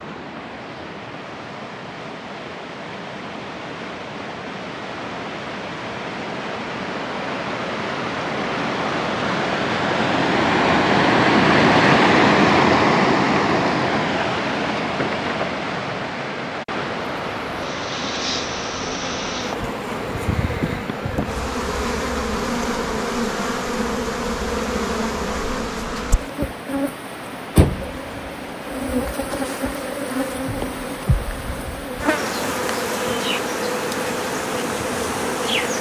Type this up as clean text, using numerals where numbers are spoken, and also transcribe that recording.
(no speech)